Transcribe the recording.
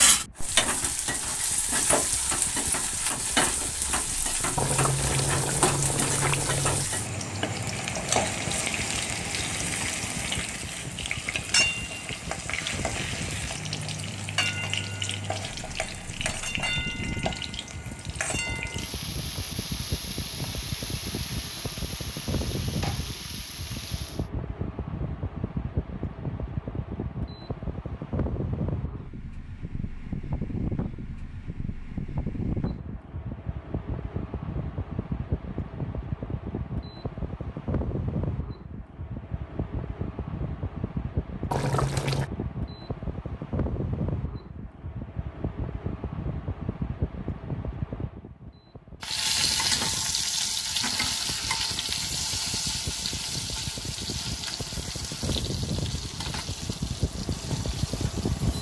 (no speech)